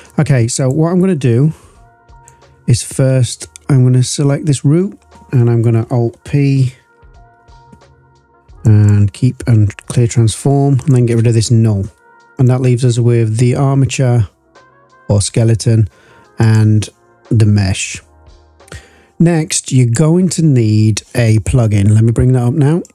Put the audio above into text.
Okay, so what I'm going to do is first I'm going to select this route and I'm going to Alt-P and keep and clear transform, and then get rid of this null. And that leaves us with the armature or skeleton and the mesh. Next, you're going to need a plugin. Let me bring that up now.